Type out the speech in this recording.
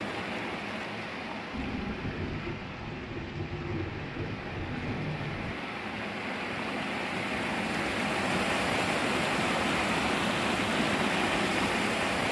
(no speech)